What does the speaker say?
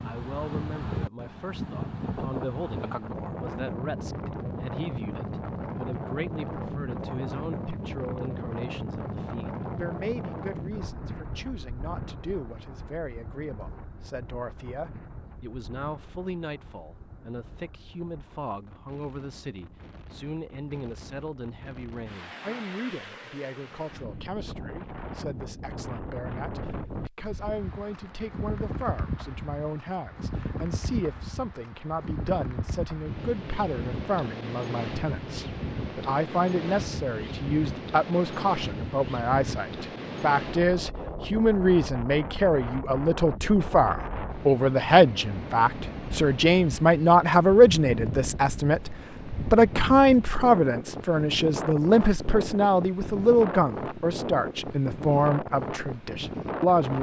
I well remember that my first thought, upon beholding it, was that Retsek had he viewed it, would have greatly preferred it to his own pictorial incarnations of the fiend. "There may be good reasons for choosing not to do what is very agreeable," said Dorothea. It was now fully nightfall, and a thick humid fog hung over the city, soon ending in a settled and heavy rain. "I am reading the agricultural chemistry," said this excellent baronet, "because I am going to take one of the farms into my own hands, and see if something cannot be done in setting a good pattern of farming among my tenants. But I find it necessary to use the utmost caution about my eyesight. Fact is, human reason may carry you a little too far. Over the hedge, in fact. Sir James might not have originated this estimate, but a kind Providence furnishes the limpest personality with a little gum or starch in the form of tradition."